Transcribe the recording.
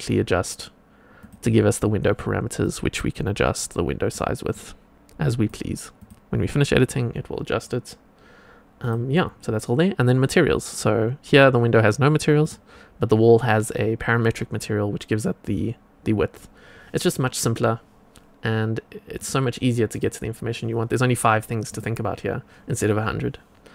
quickly adjust to give us the window parameters, which we can adjust the window size with as we please. When we finish editing, it will adjust it. Yeah, so that's all there. And then materials. So here the window has no materials, but the wall has a parametric material, which gives it the width. It's just much simpler, and it's so much easier to get to the information you want. There's only 5 things to think about here instead of 100.